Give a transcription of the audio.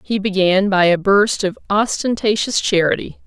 He began by a burst of ostentatious charity.